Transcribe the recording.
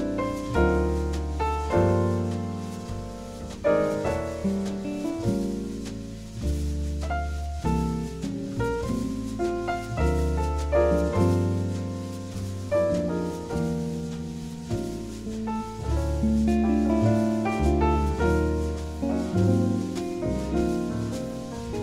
(no speech)